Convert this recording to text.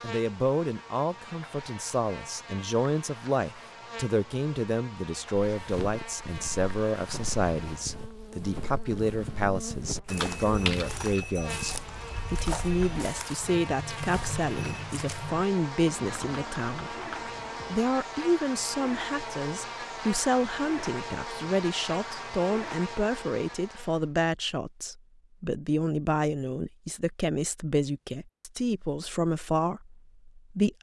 and they abode in all comfort and solace and joyance of life, till there came to them the destroyer of delights and severer of societies, the depopulator of palaces and the garnerer of graveyards. It is needless to say that cap selling is a fine business in the town. There are even some hatters who sell hunting caps ready shot, torn and perforated for the bad shots. But the only buyer known is the chemist Bezuquet. Steeples from afar, the